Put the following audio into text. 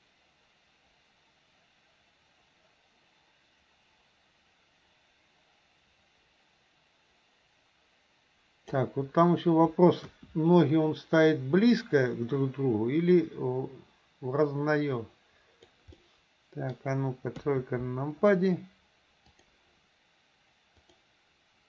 Так, вот там еще вопрос, ноги он ставит близко друг к другу или в разное. Так, а ну-ка, тройка на нампаде.